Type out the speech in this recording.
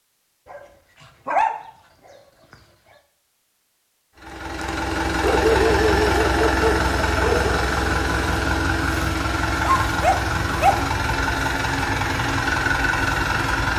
(no speech)